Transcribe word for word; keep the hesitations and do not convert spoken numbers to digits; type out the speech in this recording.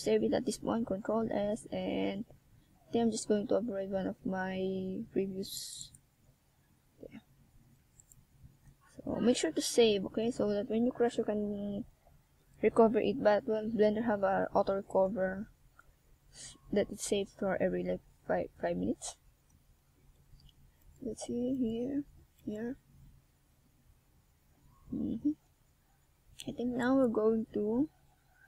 save it at this point, control S, and I think I'm just going to upgrade one of my previous. Okay. So make sure to save, okay, so that when you crash you can recover it. But well, Blender have a auto recover that it saves for every like five five minutes. Let's see here, here. Mm-hmm. I think now we're going to